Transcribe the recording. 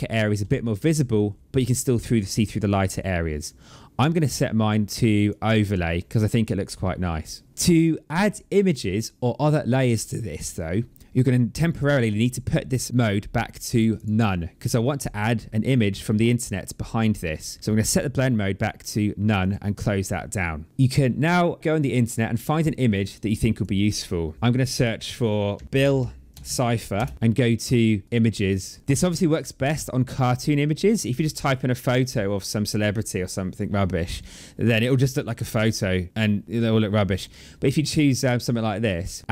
areas a bit more visible, but you can still see through the lighter areas. I'm going to set mine to overlay because I think it looks quite nice. To add images or other layers to this though, you're going to temporarily need to put this mode back to none because I want to add an image from the internet behind this. So I'm going to set the blend mode back to none and close that down. You can now go on the internet and find an image that you think will be useful. I'm going to search for Bill Cipher and go to images. This obviously works best on cartoon images. If you just type in a photo of some celebrity or something rubbish, then it will just look like a photo and it'll look rubbish. But if you choose something like this